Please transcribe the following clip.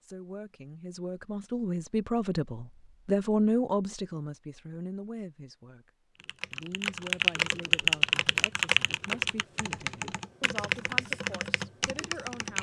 So working his work must always be profitable. Therefore no obstacle must be thrown in the way of his work. The means whereby his labour power can be exercised must be free to him. Resolved upon the course, quitted her own house,